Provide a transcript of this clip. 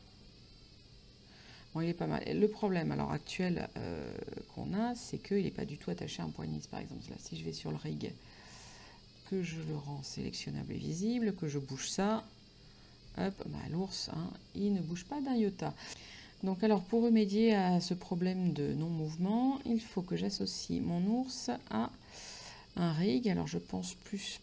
Bon, il est pas mal. Le problème à l'heure actuelle qu'on a, c'est qu'il n'est pas du tout attaché à un poigniste. Par exemple, là, si je vais sur le rig, que je le rends sélectionnable et visible, que je bouge ça, hop, bah, l'ours, hein, il ne bouge pas d'un iota. Donc alors, pour remédier à ce problème de non-mouvement, il faut que j'associe mon ours à un rig. Alors je pense plus